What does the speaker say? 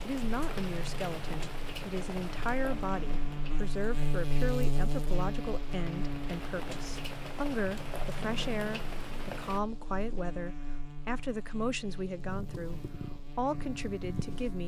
It is not a mere skeleton. It is an entire body, preserved for a purely anthropological end and purpose. Hunger, the fresh air, the calm, quiet weather, after the commotions we had gone through, all contributed to give me